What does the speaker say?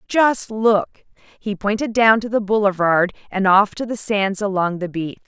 Just look." He pointed down to the boulevard and off to the sands along the beach.